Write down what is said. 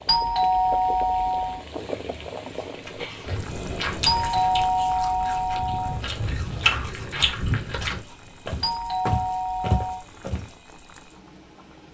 (no speech)